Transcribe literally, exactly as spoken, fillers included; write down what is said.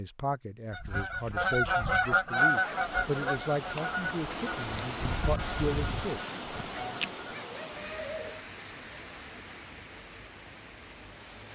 his pocket after his protestations of disbelief, but it was like talking to a kitten who had been caught stealing fish.